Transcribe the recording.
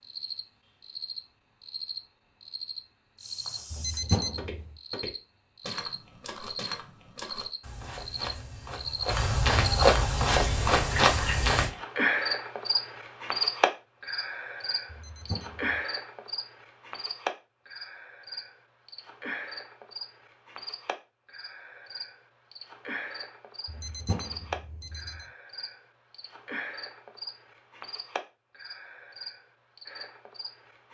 (no speech)